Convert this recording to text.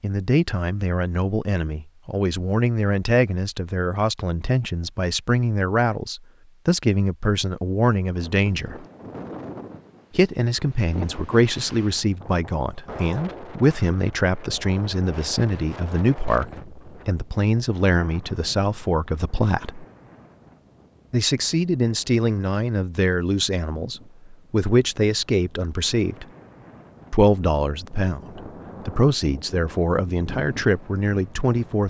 In the daytime they are a noble enemy, always warning their antagonist of their hostile intentions by springing their rattles, thus giving a person a warning of his danger. Kit and his companions were graciously received by Gaunt, and with him they trapped the streams in the vicinity of the new park and the plains of Laramie to the South Fork of the Platte. They succeeded in stealing 9 of their loose animals, with which they escaped unperceived. $12 the pound. The proceeds, therefore, of the entire trip were nearly $24,000.